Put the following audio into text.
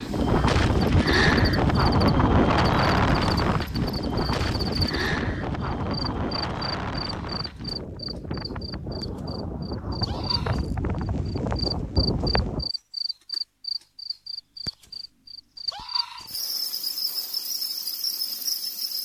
(no speech)